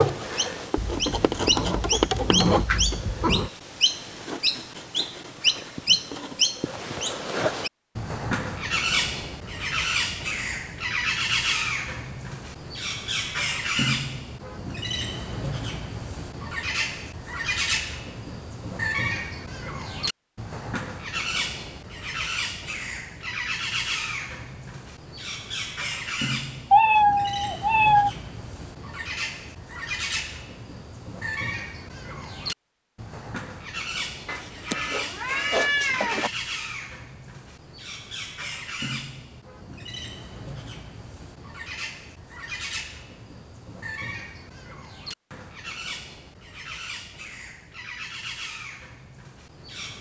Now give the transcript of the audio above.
(no speech)